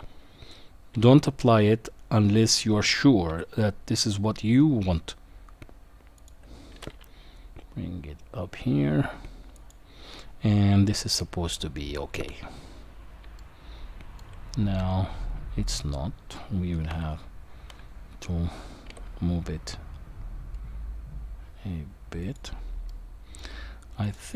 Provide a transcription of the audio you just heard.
Don't apply it unless you're sure that this is what you want. Bring it up here, and this is supposed to be okay. Now it's not. We will have to move it a bit. I think